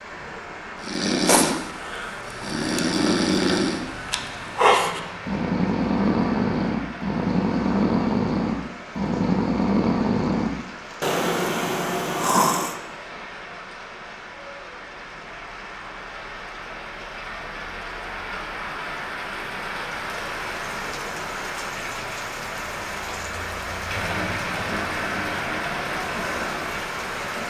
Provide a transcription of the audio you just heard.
(no speech)